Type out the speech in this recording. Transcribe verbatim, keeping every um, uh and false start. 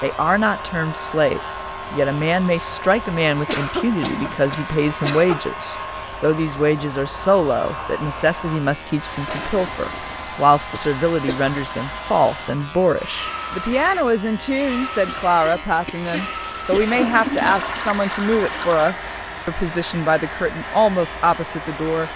They are not termed slaves, yet a man may strike a man with impunity because he pays him wages, though these wages are so low that necessity must teach them to pilfer, whilst servility renders them false and boorish. "The piano is in tune," said Clara, passing them, "but we may have to ask someone to move it for us." They were positioned by the curtain almost opposite the door,